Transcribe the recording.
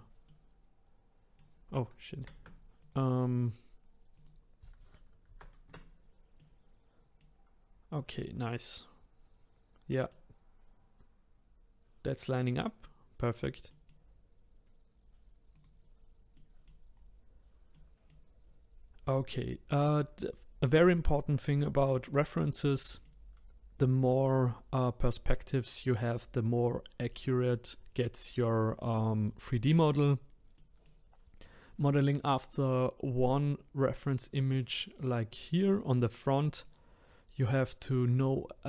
Oh shit. Okay, nice. Yeah. That's lining up. Perfect. Okay, a very important thing about references, the more perspectives you have, the more accurate gets your 3D model. Modeling after one reference image like here on the front, you have to know